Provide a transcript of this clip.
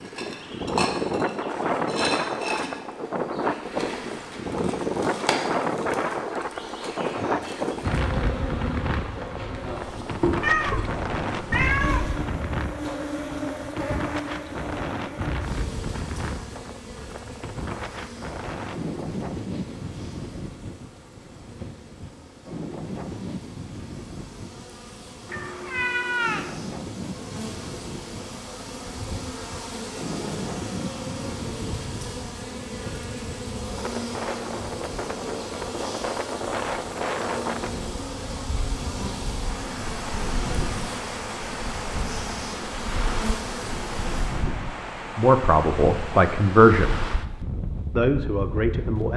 More probable by conversion. Those who are greater and more